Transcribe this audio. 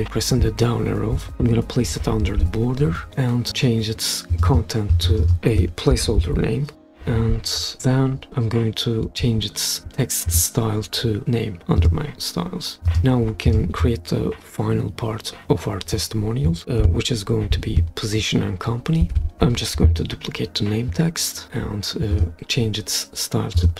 Pressing the down arrow, I'm gonna place it under the border and change its content to a placeholder name. And then I'm going to change its text style to name under my styles. Now we can create the final part of our testimonials, which is going to be position and company. I'm just going to duplicate the name text and change its style to